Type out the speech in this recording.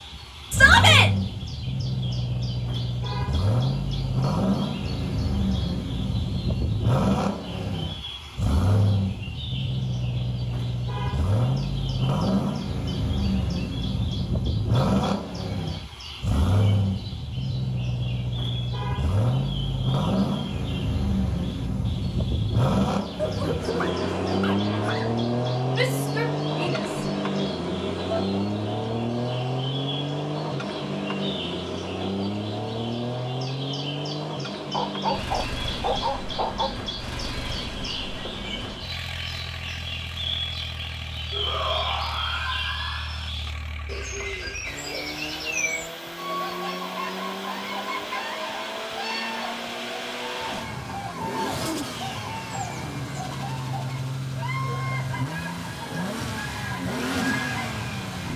Stop it!